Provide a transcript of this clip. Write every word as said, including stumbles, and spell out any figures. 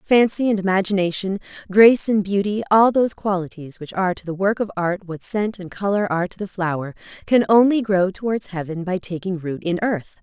Fancy and imagination, grace and beauty, all those qualities which are to the work of art what scent and color are to the flower, can only grow towards heaven by taking root in earth.